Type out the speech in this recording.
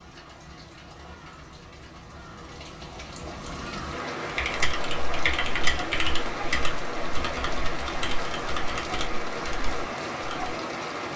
(no speech)